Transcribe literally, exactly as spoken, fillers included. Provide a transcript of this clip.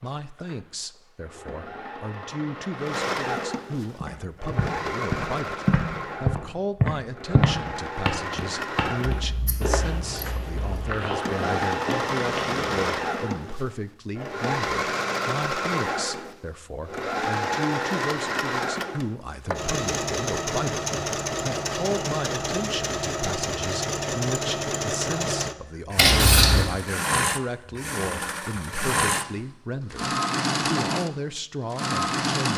My thanks, therefore, are due to those critics who, either publicly or privately, have called my attention to passages in which the sense of the author has been either incorrectly or imperfectly rendered. My thanks, therefore, are due to those critics who, either publicly or privately, have called my attention to passages in which the sense of the author has been either incorrectly or imperfectly rendered. To all their strong and